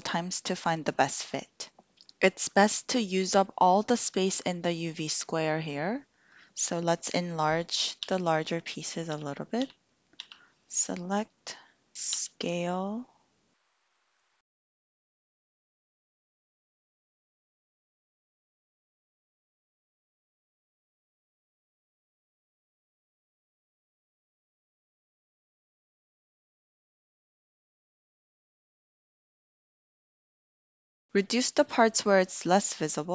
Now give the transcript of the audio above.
times to find the best fit. It's best to use up all the space in the UV square here. So let's enlarge the larger pieces a little bit. Select, scale. Reduce the parts where it's less visible.